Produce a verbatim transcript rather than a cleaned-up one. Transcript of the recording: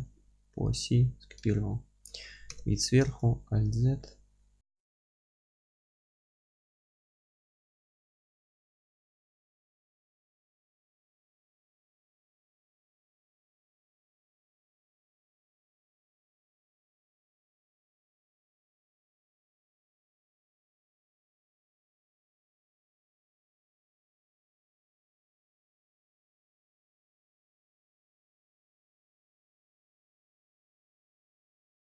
по оси, скопировал. Вид сверху, Alt-Z.